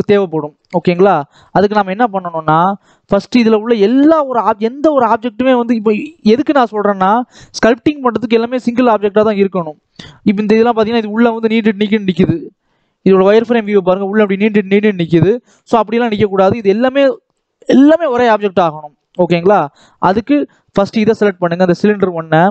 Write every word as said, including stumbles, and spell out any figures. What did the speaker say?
தேவைப்படும். ஓகேங்களா? அதுக்கு நம்ம என்ன பண்ணணும்னா ஃபர்ஸ்ட் இதில் உள்ள எல்லா ஒரு ஆப் எந்த ஒரு ஆப்ஜெக்ட்டுமே வந்து இப்போ எதுக்கு நான் சொல்கிறேன்னா ஸ்கல்ப்டிங் பண்ணுறதுக்கு எல்லாமே சிங்கிள் ஆப்ஜெக்டாக தான் இருக்கணும். இப்போ இந்த இதெல்லாம் பார்த்தீங்கன்னா இது உள்ளே வந்து நீட்டு நிற்கின்னு நிற்கிது. இதோட ஒயர் ஃப்ரேம் வியூ பாருங்கள், உள்ளே அப்படி நீட்டு நீட்டு நிற்கிது. ஸோ அப்படிலாம் நிற்கக்கூடாது. இது எல்லாமே எல்லாமே ஒரே ஆப்ஜெக்ட் ஆகணும். ஓகேங்களா? அதுக்கு ஃபர்ஸ்ட் இதை செலக்ட் பண்ணுங்கள், அந்த சிலிண்டர் ஒன்னை.